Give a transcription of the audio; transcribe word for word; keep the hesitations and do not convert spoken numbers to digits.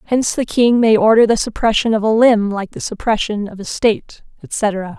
Hence the king may order the suppression of a limb like the suppression of a state, et cetera.